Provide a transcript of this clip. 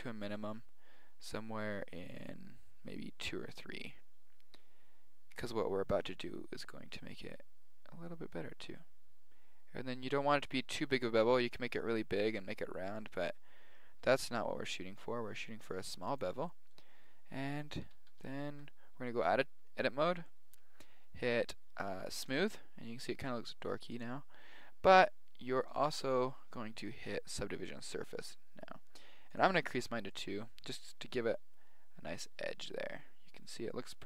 to a minimum somewhere in maybe 2 or 3, because what we're about to do is going to make it a little bit better too. And then you don't want it to be too big of a bevel. You can make it really big and make it round, but that's not what we're shooting for. We're shooting for a small bevel. And then we're going to go edit mode, hit smooth, and you can see it kind of looks dorky now. But you're also going to hit subdivision surface now. And I'm going to increase mine to 2 just to give it a nice edge there. You can see it looks